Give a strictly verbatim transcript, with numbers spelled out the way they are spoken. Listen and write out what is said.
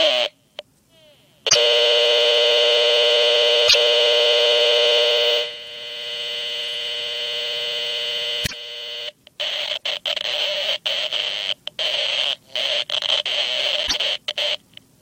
(no speech)